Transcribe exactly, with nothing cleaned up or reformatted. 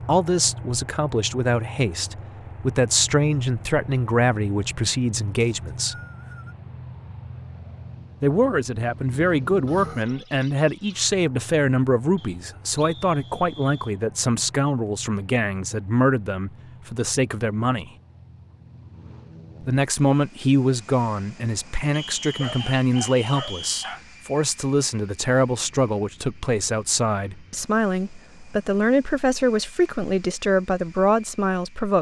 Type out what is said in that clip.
All this was accomplished without haste, with that strange and threatening gravity which precedes engagements. They were, as it happened, very good workmen, and had each saved a fair number of rupees, so I thought it quite likely that some scoundrels from the gangs had murdered them for the sake of their money. The next moment he was gone, and his panic-stricken companions lay helpless, forced to listen to the terrible struggle which took place outside. Smiling, but the learned professor was frequently disturbed by the broad smiles provoked